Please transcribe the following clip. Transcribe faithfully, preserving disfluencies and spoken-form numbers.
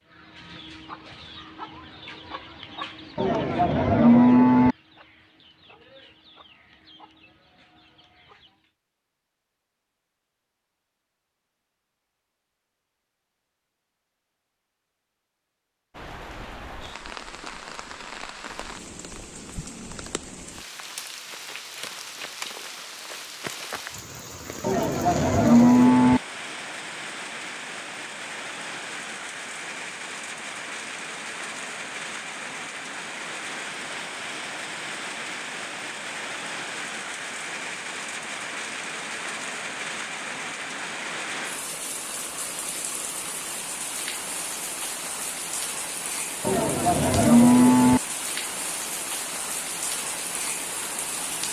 (no speech)